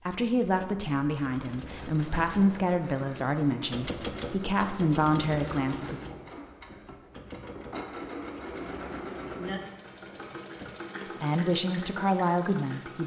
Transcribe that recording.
After he had left the town behind him and was passing the scattered villas already mentioned, he cast an involuntary glance at the and, wishing Mr. Carlyle good night, he